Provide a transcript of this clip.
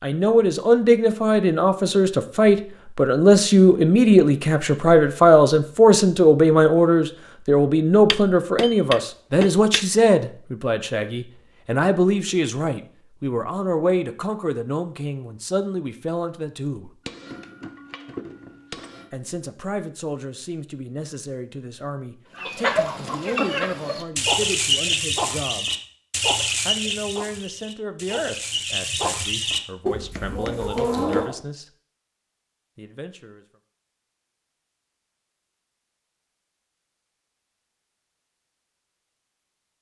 I know it is undignified in officers to fight, but unless you immediately capture Private Files and force him to obey my orders, there will be no plunder for any of us." "That is what she said," replied Shaggy, "and I believe she is right. We were on our way to conquer the Gnome King when suddenly we fell into the tube. And since a private soldier seems to be necessary to this army, Tik-Tok is the only one of our party fitted to undertake the job." "How do you know we're in the center of the earth?" asked Betsy, her voice trembling a little from nervousness. The adventurers from